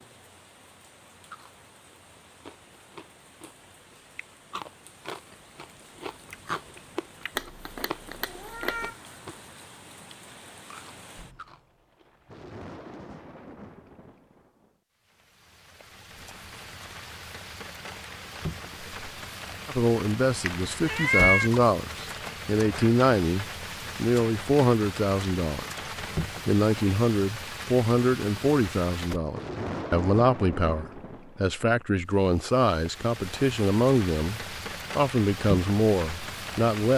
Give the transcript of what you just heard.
Capital invested was $50,000. In 1890, nearly $400,000. In 1900, $440,000. Have monopoly power. As factories grow in size, competition among them often becomes more, not less.